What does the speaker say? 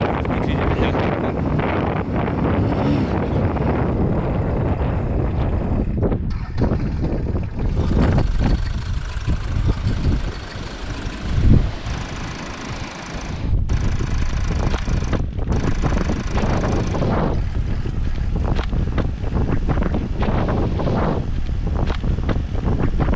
(no speech)